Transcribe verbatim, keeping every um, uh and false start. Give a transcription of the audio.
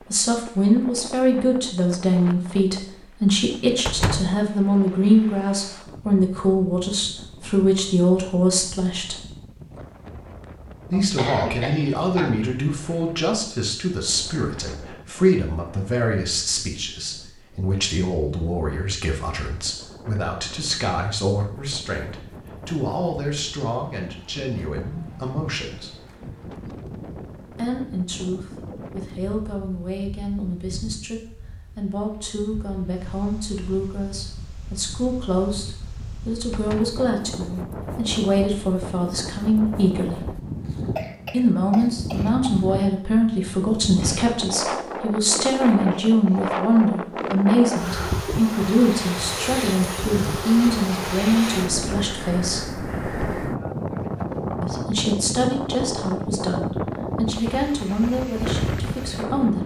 The soft wind was very good to those dangling feet, and she itched to have them on the green grass or in the cool waters through which the old horse splashed. Least of all can any other meter do full justice to the spirit and freedom of the various speeches, in which the old warriors give utterance, without disguise or restraint, to all their strong and genuine emotions. And, in truth, with Hale going away again on a business trip, and Bob too gone back home to the bluegrass, and school closed, the little girl was glad to go, and she waited for her father's coming eagerly. In the moment, the mountain boy had apparently forgotten his captors. He was staring at June with wonder, amazement, incredulity, struggling through the themes in his brain to his flushed face. And she had studied just how it was done, and she began to wonder whether she could fix her own that